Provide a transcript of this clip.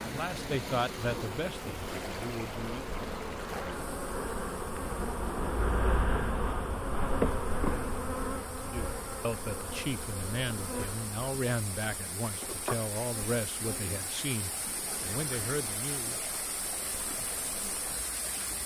At last they thought that the best thing they could do would be felt that the chief and the man with him now ran back at once to tell all the rest what they had seen. And when they heard the news,